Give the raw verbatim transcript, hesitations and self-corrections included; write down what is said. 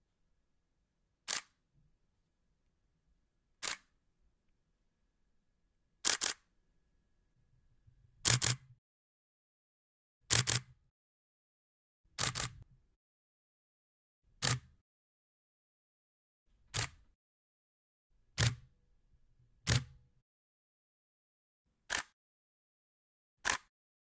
(no speech)